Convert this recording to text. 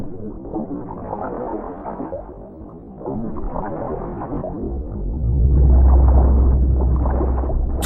(no speech)